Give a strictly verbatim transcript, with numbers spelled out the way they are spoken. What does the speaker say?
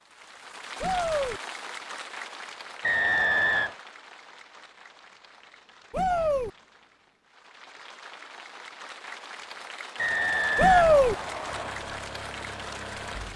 (no speech)